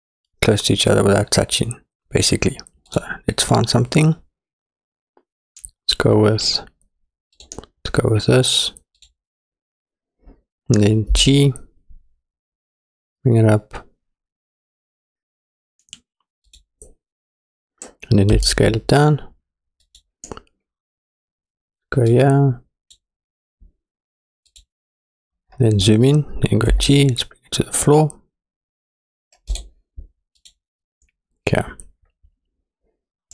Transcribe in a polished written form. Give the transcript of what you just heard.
close to each other without touching, basically. So let's find something. Let's go with this, and then G, bring it up, and then let's scale it down. Go here, then zoom in, then go G, let's bring it to the floor. Okay.